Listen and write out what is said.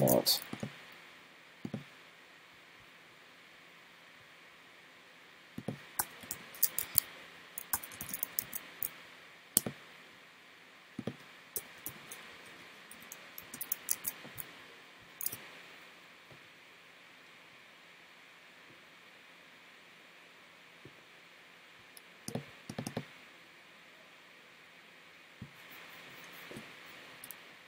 want.